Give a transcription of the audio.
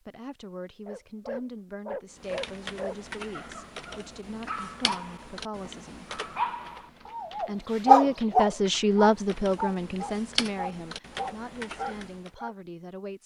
but afterward he was condemned and burned at the stake for his religious beliefs, which did not conform with Catholicism. And Cordelia confesses she loves the pilgrim and consents to marry him, notwithstanding the poverty that awaits